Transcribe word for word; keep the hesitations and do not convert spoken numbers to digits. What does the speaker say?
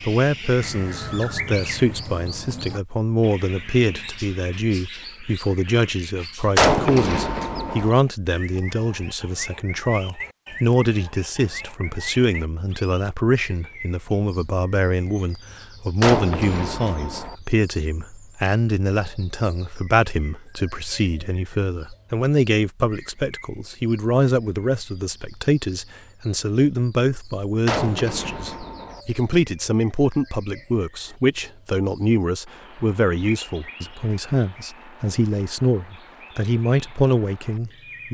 Where persons lost their suits by insisting upon more than appeared to be their due before the judges of private causes, he granted them the indulgence of a second trial, nor did he desist from pursuing them until an apparition in the form of a barbarian woman of more than human size appeared to him, and in the Latin tongue forbade him to proceed any further. And when they gave public spectacles, he would rise up with the rest of the spectators and salute them both by words and gestures. He completed some important public works, which, though not numerous, were very useful. Upon his hands, as he lay snoring, that he might upon awaking